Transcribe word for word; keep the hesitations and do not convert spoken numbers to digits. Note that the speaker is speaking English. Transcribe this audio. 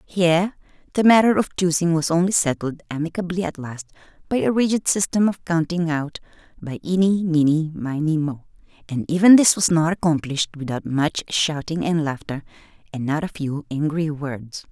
Here, the matter of choosing was only settled amicably at last by a rigid system of counting out by eeny, meeny, miny, mo. And even this was not accomplished without much shouting and laughter and not a few angry words.